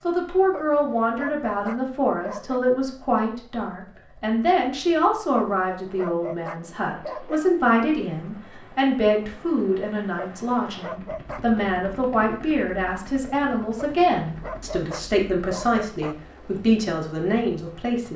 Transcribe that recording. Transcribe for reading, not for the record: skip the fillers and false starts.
So the poor girl wandered about in the forest till it was quite dark, and then she also arrived at the old man's hut, was invited in, and begged food and a night's lodging. The man of the white beard asked his animals again, to state them precisely, with details of the names of places.